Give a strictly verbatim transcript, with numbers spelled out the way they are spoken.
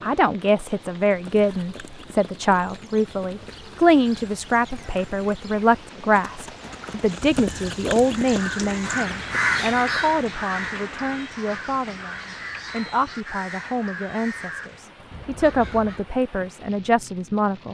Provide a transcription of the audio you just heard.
"I don't guess it's a very good un," said the child, ruefully, clinging to the scrap of paper with a reluctant grasp. "The dignity of the old name to maintain, and are called upon to return to your fatherland, and occupy the home of your ancestors." He took up one of the papers and adjusted his monocle.